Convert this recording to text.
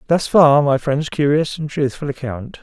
Thus far my friend's curious and truthful account